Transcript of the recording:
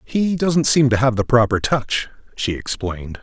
"He doesn't seem to have the proper touch," she explained.